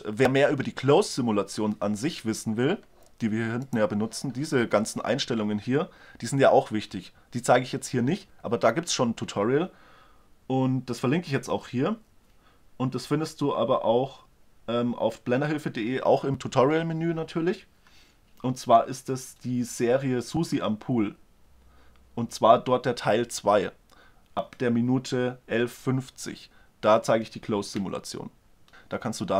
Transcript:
Wer mehr über die Close-Simulation an sich wissen will, die wir hier hinten ja benutzen, diese ganzen Einstellungen hier, die sind ja auch wichtig. Die zeige ich jetzt hier nicht, aber da gibt es schon ein Tutorial und das verlinke ich jetzt auch hier. Und das findest du aber auch auf blenderhilfe.de, auch im Tutorial-Menü natürlich. Und zwar ist es die Serie Susi am Pool. Und zwar dort der Teil 2, ab der Minute 11:50. Da zeige ich die Close-Simulation. Da kannst du da